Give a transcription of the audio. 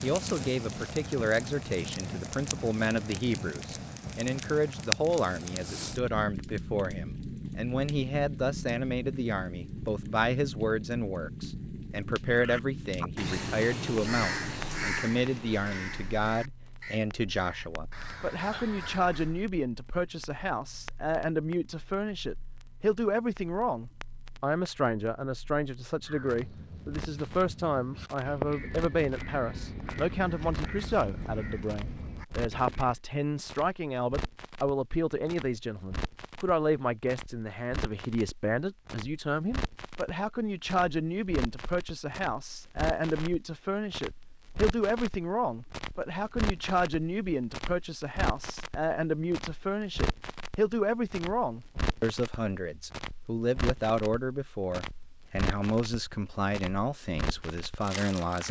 He also gave a particular exhortation to the principal men of the Hebrews, and encouraged the whole army as it stood armed before him. And when he had thus animated the army, both by his words and works, and prepared everything, he retired to a mountain, and committed the army to God and to Joshua. But how can you charge a Nubian to purchase a house and a mute to furnish it? He'll do everything wrong. I am a stranger, and a stranger to such a degree that this is the first time I have ever been at Paris. No Count of Monte Cristo, added Debray. There's 10:30 striking, Albert. I will appeal to any of these gentlemen. Could I leave my guests in the hands of a hideous bandit, as you term him? But how can you charge a Nubian to purchase a house and a mute to furnish it? He'll do everything wrong. But how can you charge a Nubian to purchase a house and a mute to furnish it? He'll do everything wrong. Of hundreds, who lived without order before, and how Moses complied in all things with his father-in-law's